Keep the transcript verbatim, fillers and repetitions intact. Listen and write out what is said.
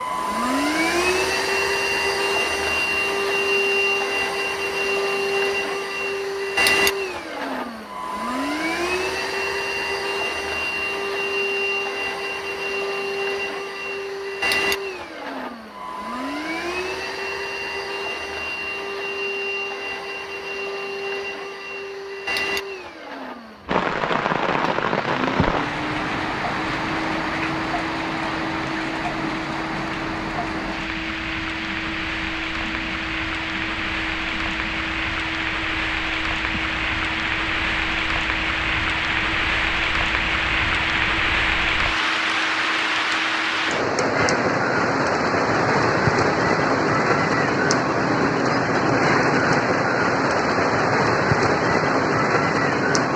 (no speech)